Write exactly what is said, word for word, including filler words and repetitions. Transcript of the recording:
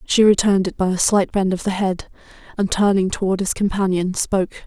She returned it by a slight bend of the head, and turning toward his companion, spoke